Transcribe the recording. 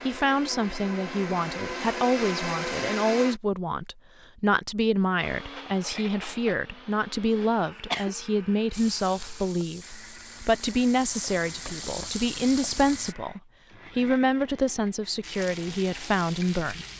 He found something that he wanted, had always wanted, and always would want: not to be admired, as he had feared, not to be loved, as he had made himself believe, but to be necessary to people, to be indispensable. He remembered the sense of security he had found in Byrne.